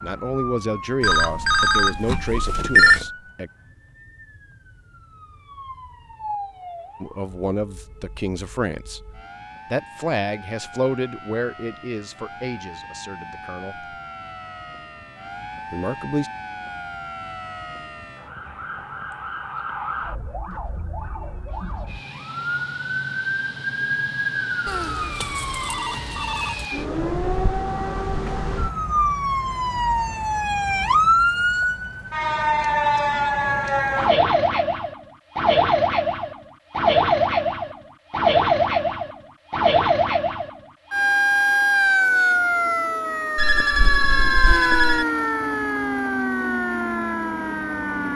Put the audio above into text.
Not only was Algeria lost, but there was no trace of Tunis, of one of the kings of France. That flag has floated where it is for ages, asserted the colonel. Remarkably,